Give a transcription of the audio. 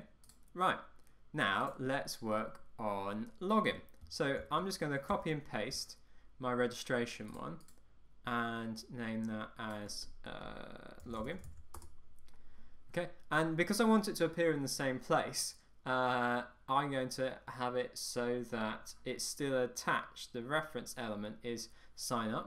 Right, now let's work on login. So I'm just going to copy and paste my registration one and name that as login. Okay, and because I want it to appear in the same place, I'm going to have it so that it's still attached. The reference element is sign up.